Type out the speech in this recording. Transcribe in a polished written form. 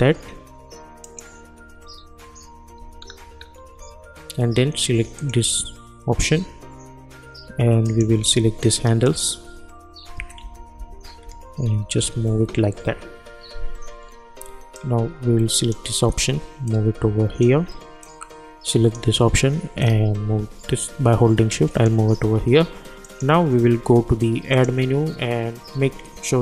that and then select this option, and we will select these handles and just move it like that. Now we will select this option, move it over here, select this option and move this by holding shift. I'll move it over here. Now we will go to the add menu and make sure